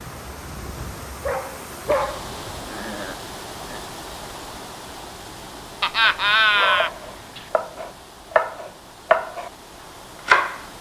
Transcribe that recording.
(no speech)